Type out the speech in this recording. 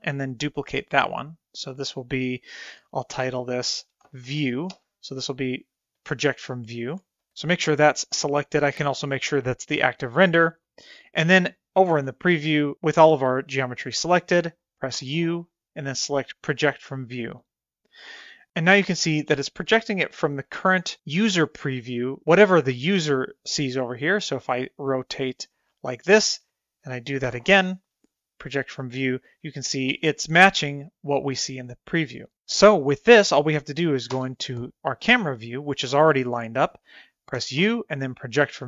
and then duplicate that one. So this will be, I'll title this view. So this will be project from view. So make sure that's selected. I can also make sure that's the active render. And then over in the preview with all of our geometry selected, press U and then select project from view. And now you can see that it's projecting it from the current user preview, whatever the user sees over here. So if I rotate like this and I do that again, project from view, you can see it's matching what we see in the preview. So with this, all we have to do is go into our camera view, which is already lined up, press U and then project from